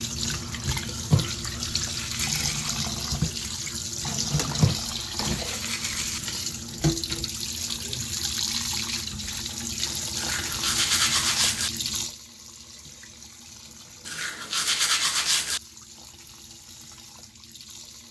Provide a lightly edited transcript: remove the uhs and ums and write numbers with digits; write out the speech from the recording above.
(no speech)